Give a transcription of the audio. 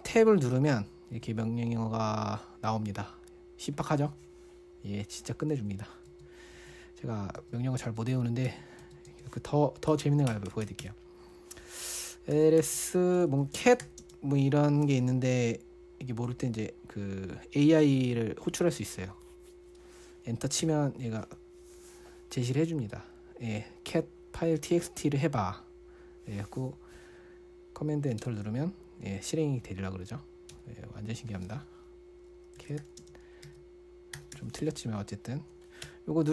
탭을 누르면 이렇게 명령어가 나옵니다. 신박하죠? 예, 진짜 끝내줍니다. 제가 명령어 잘 못 외우는데 더 재밌는 걸 보여드릴게요. ls cat 뭐 이런 게 있는데 이게 모를 때 이제 그 AI를 호출할 수 있어요. 엔터 치면 얘가 제시를 해줍니다. 예, cat 파일 txt를 해봐. 예, 그 커맨드 엔터를 누르면 예, 실행이 되리라 그러죠. 예, 완전 신기합니다. cat 좀 틀렸지만 어쨌든 요거